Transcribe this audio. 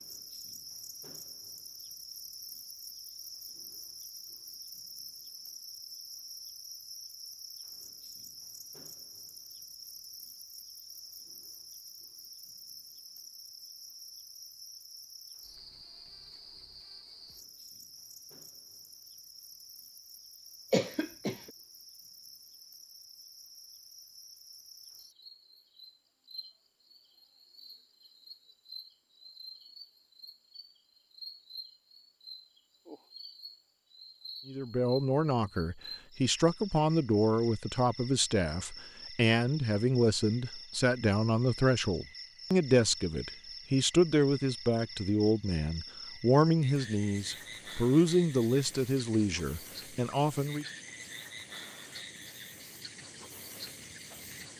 Neither bell nor knocker, he struck upon the door with the top of his staff, and, having listened, sat down on the threshold. A desk of it, he stood there with his back to the old man, warming his knees, perusing the list at his leisure, and often